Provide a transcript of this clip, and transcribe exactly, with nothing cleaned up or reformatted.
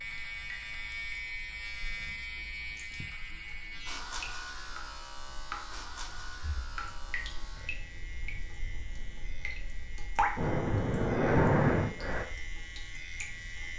(no speech)